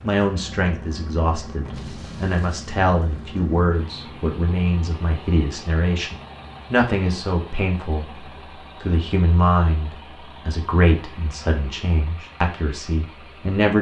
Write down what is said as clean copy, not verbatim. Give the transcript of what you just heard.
My own strength is exhausted, and I must tell in a few words what remains of my hideous narration. Nothing is so painful to the human mind as a great and sudden change. Accuracy, and never